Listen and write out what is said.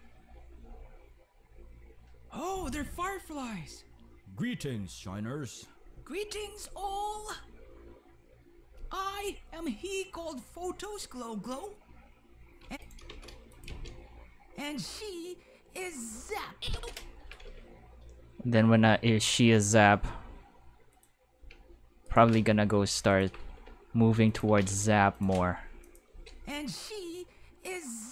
Oh, they're fireflies! Greetings, shiners. Greetings, all! I am he called Photos Glow, and she is Zap. Then when she is Zap, probably gonna go start moving towards Zap more. And she is